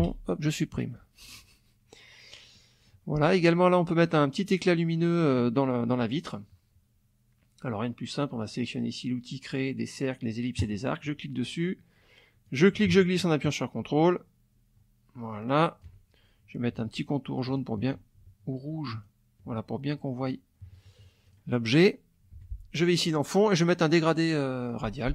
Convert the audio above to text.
hop, je supprime. Voilà, également là on peut mettre un petit éclat lumineux dans la vitre. Alors rien de plus simple, on va sélectionner ici l'outil créer des cercles, des ellipses et des arcs, je clique dessus, je glisse en appuyant sur CTRL, voilà, je vais mettre un petit contour jaune pour bien, ou rouge, voilà, pour bien qu'on voie l'objet. Je vais ici dans fond et je vais mettre un dégradé radial.